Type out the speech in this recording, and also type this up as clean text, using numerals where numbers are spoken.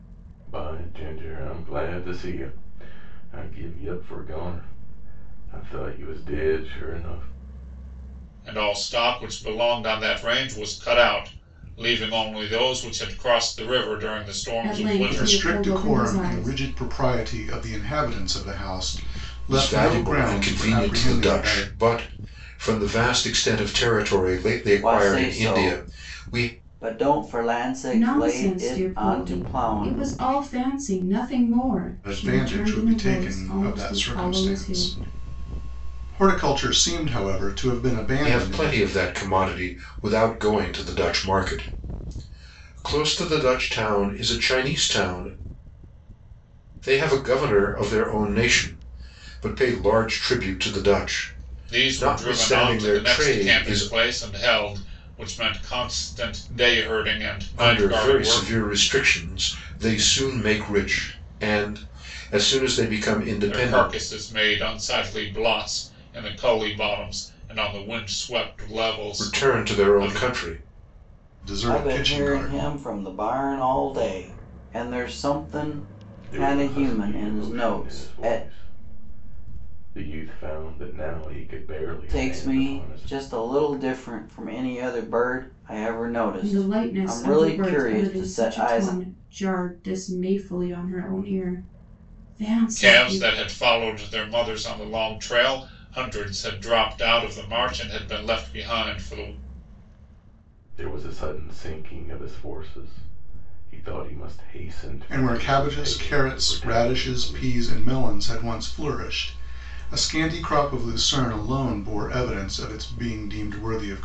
Bye, Ginger. I'm glad to see you. I give you up for a goner. I thought you was dead, sure enough. And all stock which belonged on that range was cut out, leaving only those which had crossed the river during the storms of winter. The strict decorum and rigid propriety of the inhabitants of the house left no ground for convenient to the Dutch, but from the vast extent of territory lately acquired in India, But don't for land's sake lay it onto plowing. It was all fancy, nothing more. Advantage would be taken of that circumstance. Horticulture seemed, however, to have been abandoned. We have plenty of that commodity without going to the Dutch market. Close to the Dutch town is a Chinese town. They have a governor of their own nation, but pay large tribute to the Dutch. These were driven on to the next camping place and held, which meant constant day herding and under very severe restrictions. They soon make rich, and as soon as they become independent, their carcasses made unsightly blots in the gully bottoms and on the wind-swept levels, return to their own country. I've been hearing him from the barn all day, and there's something kind of human in his notes. The youth found that now he could barely takes me just a little different from any other bird I ever noticed. The lightness I'm really curious to set eyes on. Jarred dismayfully on her own ear. Calves that had followed their mothers on the long trail, hundreds had dropped out of the march and had been left behind for the... There was a sudden sinking of his forces. He thought he must hasten to... And where cabbages, carrots, radishes, peas, and melons had once flourished, a scanty crop of lucerne alone bore evidence of its being deemed worthy of